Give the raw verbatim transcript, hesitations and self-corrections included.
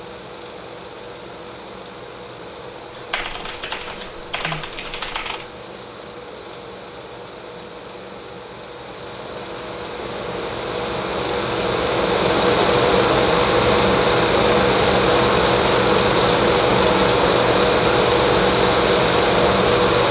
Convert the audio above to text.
(no speech)